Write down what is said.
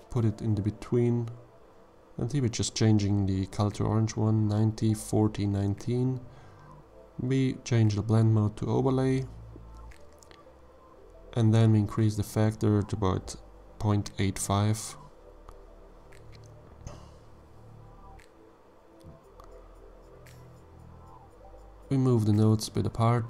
put it in the between. And here we're just changing the color to orange one, 90, 40, 19. We change the blend mode to overlay. And then we increase the factor to about 0.85. We move the nodes a bit apart.